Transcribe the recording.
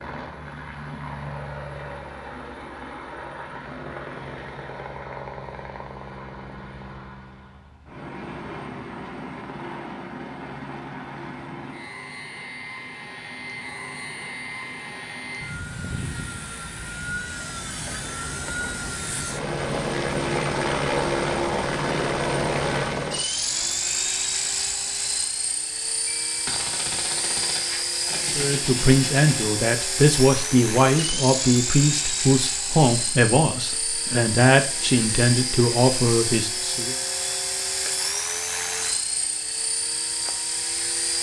To Prince Andrew that this was the wife of the priest whose home it was, and that she intended to offer his